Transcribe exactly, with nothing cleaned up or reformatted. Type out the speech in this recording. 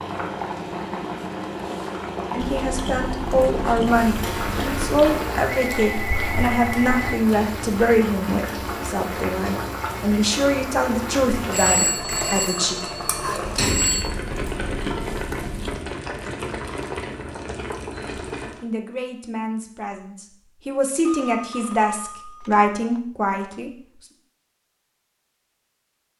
And he has spent all our money, and sold everything, and I have nothing left to bury him with, sobbed Delilah. And be sure you tell the truth, Dinah, added she. In the great man's presence, he was sitting at his desk, writing quietly,